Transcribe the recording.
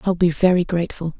I'll be very grateful.